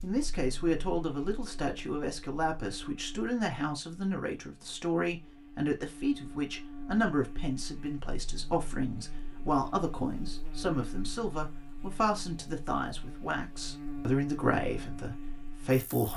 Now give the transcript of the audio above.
In this case, we are told of a little statue of Aesculapius which stood in the house of the narrator of the story, and at the feet of which a number of pence had been placed as offerings, while other coins, some of them silver, were fastened to the thighs with wax. Further in the grave, at the faithful